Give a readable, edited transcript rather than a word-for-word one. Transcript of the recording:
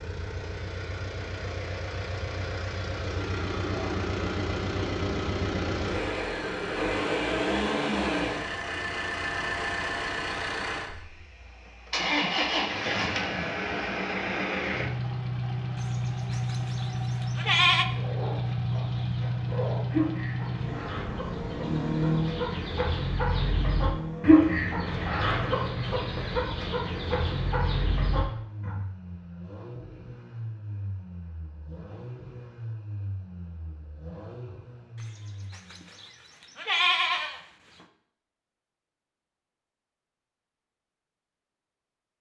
(no speech)